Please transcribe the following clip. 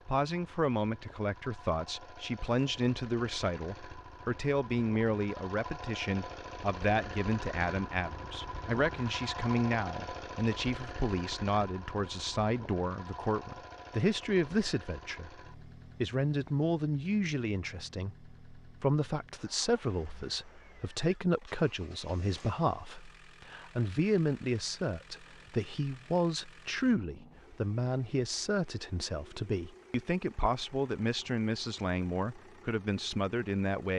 Pausing for a moment to collect her thoughts, she plunged into the recital, her tale being merely a repetition of that given to Adam Adams. "I reckon she's coming now," and the chief of police nodded towards the side door of the courtroom. The history of this adventure is rendered more than usually interesting from the fact that several authors have taken up cudgels on his behalf and vehemently assert that he was truly the man he asserted himself to be. You think it possible that Mr. and Mrs. Langmore could have been smothered in that way